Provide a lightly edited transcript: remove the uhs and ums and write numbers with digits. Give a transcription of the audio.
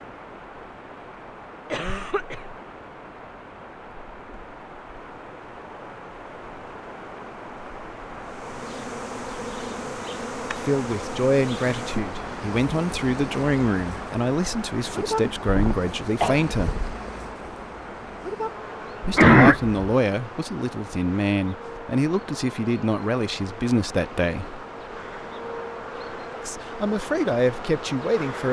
Filled with joy and gratitude, he went on through the drawing room, and I listened to his footsteps growing gradually fainter. Mr. Martin, the lawyer, was a little thin man, and he looked as if he did not relish his business that day. I'm afraid I have kept you waiting for